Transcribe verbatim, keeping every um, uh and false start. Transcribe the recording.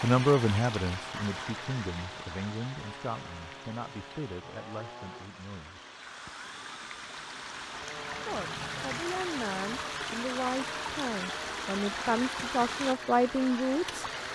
The number of inhabitants in the two kingdoms of England and Scotland cannot be stated at less than eight million. Sure, for the young man in the right time, when it comes to talking of writing boots,